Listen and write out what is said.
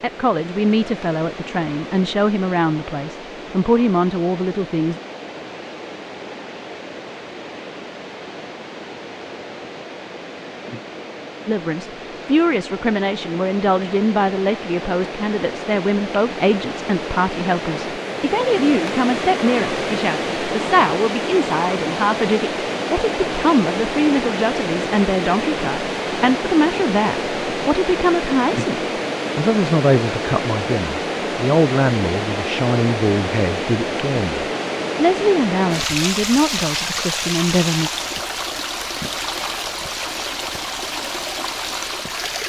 At college we meet a fellow at the train and show him around the place and put him on to all the little things. Deliverance. Furious recrimination were indulged in by the lately opposed candidates, their womenfolk, agents, and party helpers. "If any of you come a step nearer," he shouted, "the sow will be inside in half a jiffy." What had become of the three little Jutterlys and their donkey cart? And for the matter of that, what had become of Hyacinth? As I was not able to cut my dinner, the old landlord with a shining bald head did it for me. Leslie and Alison did not go to the Christian Endeavour.